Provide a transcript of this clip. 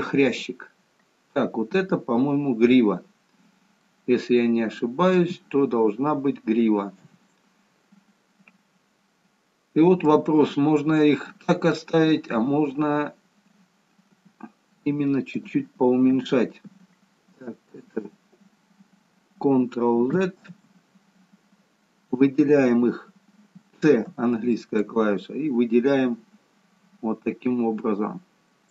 хрящик. Так, вот это, по-моему, грива. Если я не ошибаюсь, то должна быть грива. И вот вопрос, можно их так оставить, а можно именно чуть-чуть поуменьшать. Так, это Ctrl-Z. Выделяем их, C, английская клавиша, и выделяем вот таким образом.